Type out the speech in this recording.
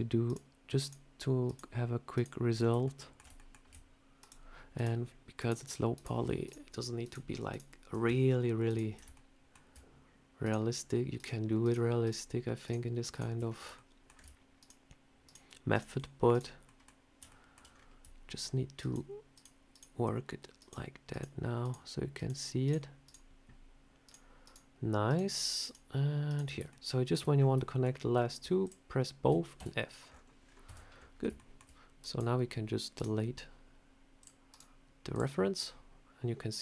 do just to have a quick result. And because it's low poly, it doesn't need to be like really realistic. You can do it realistic, I think, in this kind of method, but just need to work it like that now so you can see it. Nice. And here, so just when you want to connect the last two, press both and F. Good. So now we can just delete the reference, and you can see